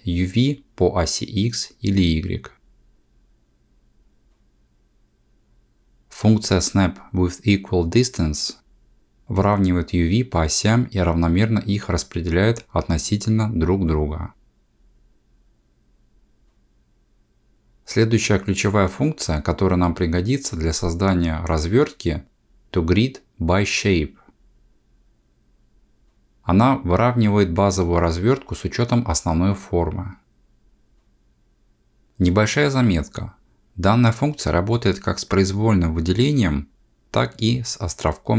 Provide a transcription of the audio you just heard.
UV по оси X или Y. Функция snap with equal distance выравнивает UV по осям и равномерно их распределяет относительно друг друга. Следующая ключевая функция, которая нам пригодится для создания развертки toGrid by shape. Она выравнивает базовую развертку с учетом основной формы. Небольшая заметка. Данная функция работает как с произвольным выделением, так и с островком